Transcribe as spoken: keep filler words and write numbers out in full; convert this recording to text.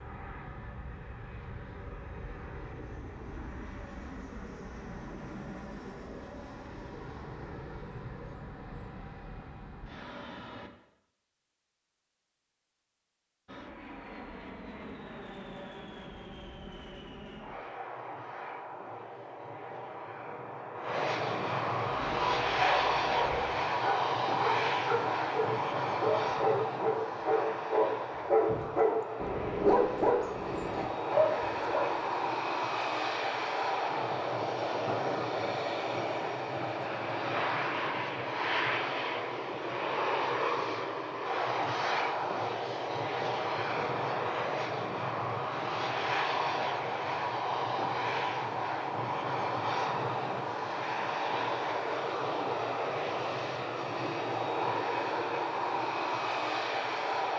(no speech)